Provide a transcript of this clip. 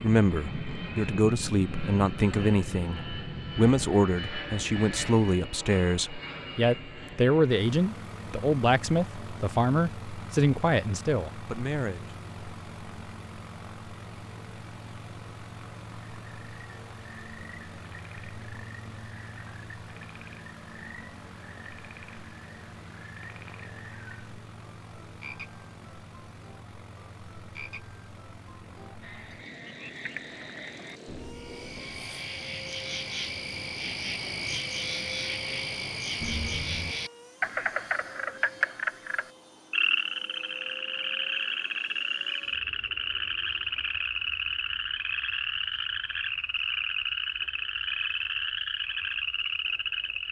Remember, you're to go to sleep and not think of anything, Wemyss ordered as she went slowly upstairs. Yet, there were the agent, the old blacksmith, the farmer, sitting quiet and still. But marriage...